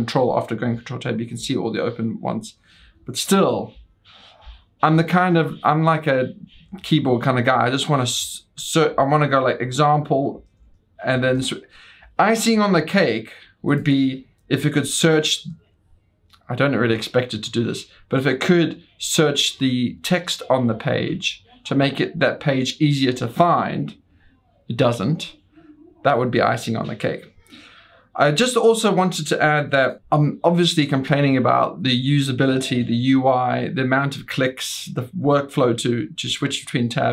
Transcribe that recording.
Control, after going Control Tab, you can see all the open ones. But still, I'm like a keyboard kind of guy. I just want to, I want to go like example, and then icing on the cake would be if it could search, I don't really expect it to do this, but if it could search the text on the page to make that page easier to find, it doesn't. That would be icing on the cake. I just also wanted to add that I'm obviously complaining about the usability, the UI, the amount of clicks, the workflow to switch between tabs.